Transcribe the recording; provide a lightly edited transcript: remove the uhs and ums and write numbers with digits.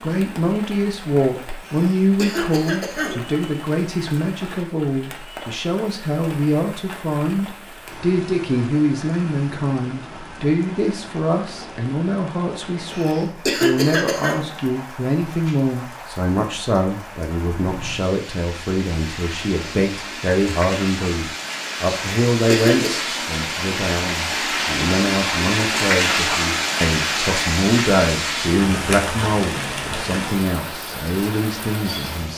Great Moldius War, when you recall to do the greatest magic of all, to show us how we are to find dear Dicky, who is lame and kind. Do this for us, and on our hearts we swore we'll never ask you for anything more. So much so that he would not show it to Elfrida until she had begged very hard indeed. Up the hill they went, and to the down, and went out among the crows and tossing all day, fearing the black mould or something else. Say all these things and